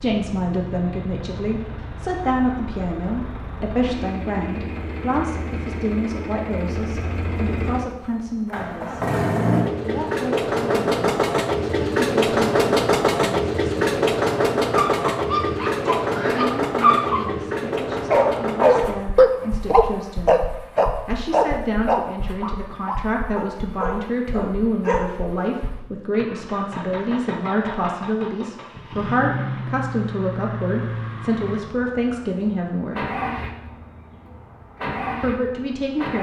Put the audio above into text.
James minded them good-naturedly, sat down at the piano, a Bechstein grand, glanced at the festoons of white roses and the cross of crimson and stood close to him. As she sat down to enter into the contract that was to bind her to a new and wonderful life, with great responsibilities and large possibilities, her heart, accustomed to look upward, sent a whisper of thanksgiving heavenward. Herbert, to be taken care